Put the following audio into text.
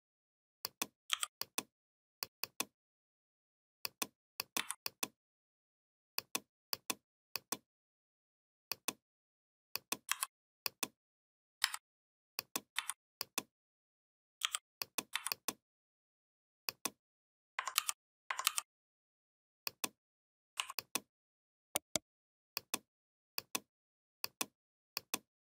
(no speech)